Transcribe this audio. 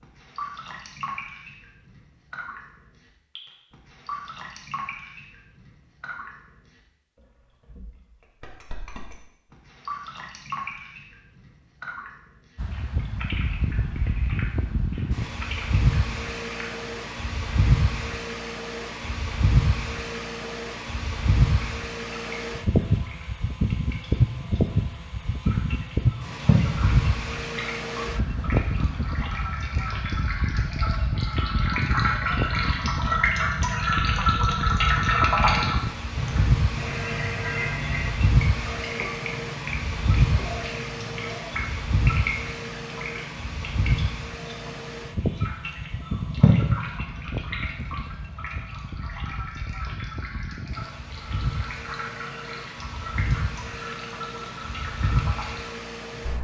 (no speech)